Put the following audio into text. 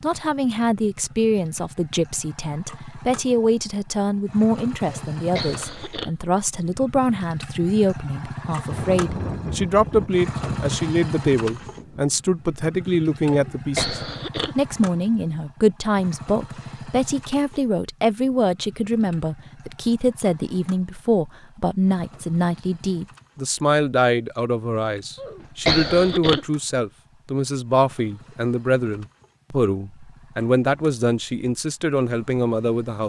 Not having had the experience of the gypsy tent, Betty awaited her turn with more interest than the others and thrust her little brown hand through the opening, half afraid. She dropped a plate as she laid the table and stood pathetically looking at the pieces. Next morning, in her Good Times book, Betty carefully wrote every word she could remember that Keith had said the evening before about knights and knightly deeds. The smile died out of her eyes. She returned to her true self, to Mrs. Barfield and the brethren, her room, and when that was done, she insisted on helping her mother with the house.